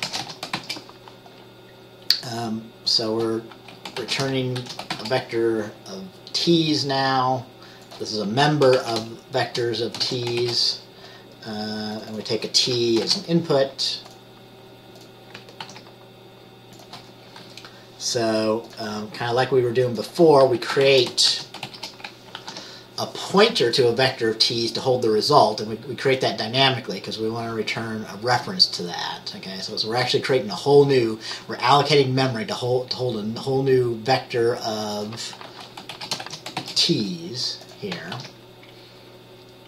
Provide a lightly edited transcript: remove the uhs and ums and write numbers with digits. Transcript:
So we're returning a vector of t's now. This is a member of vectors of t's. And we take a t as an input. So kind of like we were doing before, we create a pointer to a vector of t's to hold the result, and we create that dynamically because we want to return a reference to that. Okay, so we're actually creating a whole new, we're allocating memory to hold a whole new vector of t's here.